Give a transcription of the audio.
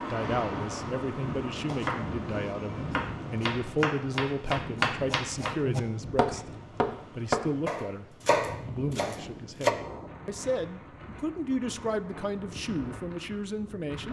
died out, as everything but his shoemaking did die out of him, and he refolded his little packet and tried to secure it in his breast. But he still looked at her. Blooming shook his head. I said, couldn't you describe the kind of shoe from the shoe's information?